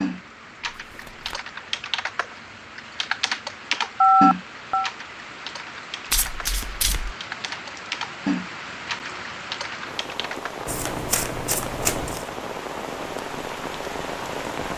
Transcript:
(no speech)